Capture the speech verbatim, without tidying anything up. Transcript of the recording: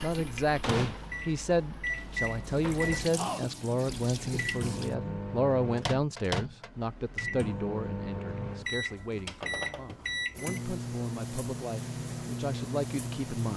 Not exactly. He said... Shall I tell you what he said? Asked Laura, glancing furtively at him. Laura went downstairs, knocked at the study door, and entered, scarcely waiting for the response. One principle in my public life, which I should like you to keep in mind.